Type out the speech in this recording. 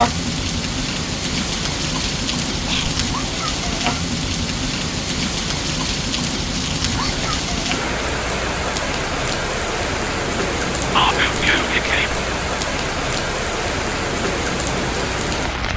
(no speech)